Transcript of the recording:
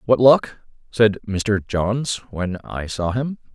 "What luck?" said Mr. Johns when I saw him.